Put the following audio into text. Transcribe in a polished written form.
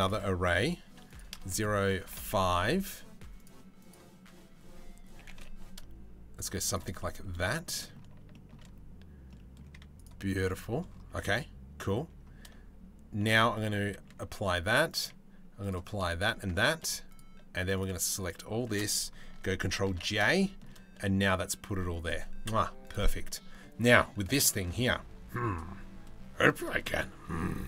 another array, 0, 5. Let's go something like that. Beautiful. Okay, cool. Now I'm going to apply that. I'm going to apply that. And then we're going to select all this, go Control J, and now that's put it all there. Perfect. Now, with this thing here, hope I can.